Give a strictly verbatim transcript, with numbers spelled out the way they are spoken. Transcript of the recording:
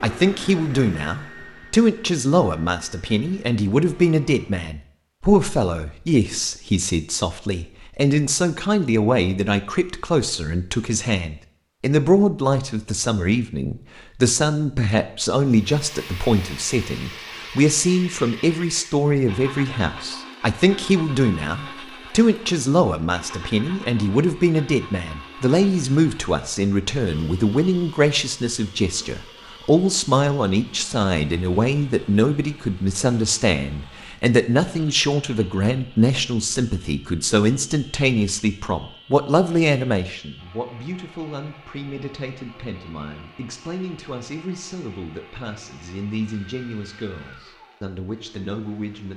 I think he will do now. Two inches lower, Master Penny, and he would have been a dead man. Poor fellow, yes, he said softly, and in so kindly a way that I crept closer and took his hand. In the broad light of the summer evening, the sun perhaps only just at the point of setting, we are seen from every story of every house. I think he will do now. Two inches lower, Master Penny, and he would have been a dead man. The ladies moved to us in return with a winning graciousness of gesture, all smile on each side in a way that nobody could misunderstand, and that nothing short of a grand national sympathy could so instantaneously prompt. What lovely animation, what beautiful unpremeditated pantomime, explaining to us every syllable that passes in these ingenuous girls, under which the noble regiment